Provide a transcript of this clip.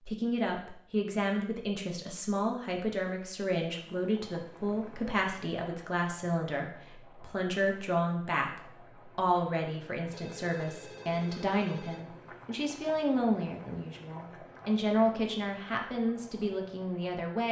Picking it up, he examined with interest a small hypodermic syringe loaded to the full capacity of its glass cylinder, plunger drawn back, all ready for instant service. And to dine with him. And she's feeling lonelier than usual. And General Kitchener happens to be looking the other way